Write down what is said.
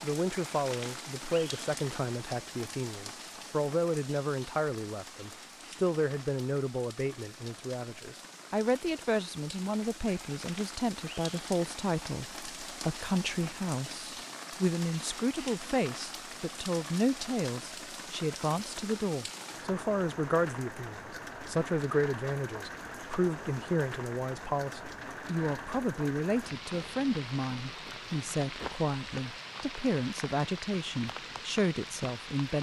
The winter following, the plague a second time attacked the Athenians, for although it had never entirely left them, still there had been a notable abatement in its ravages. I read the advertisement in one of the papers and was tempted by the false title, A Country House. With an inscrutable face that told no tales, she advanced to the door. So far as regards the Athenians, such are the great advantages, proved inherent in a wise policy. You are probably related to a friend of mine, he said quietly. The appearance of agitation showed itself in